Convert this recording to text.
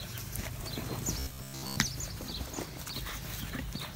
(no speech)